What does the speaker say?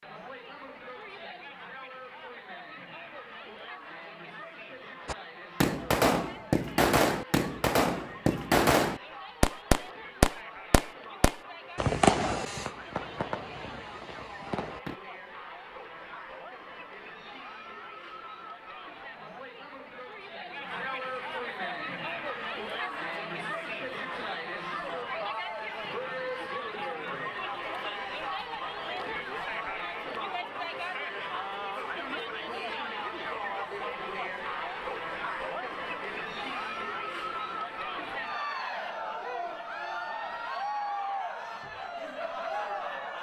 (no speech)